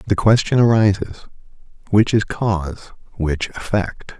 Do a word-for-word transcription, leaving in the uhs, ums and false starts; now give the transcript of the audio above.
The question arises, which is cause, which effect?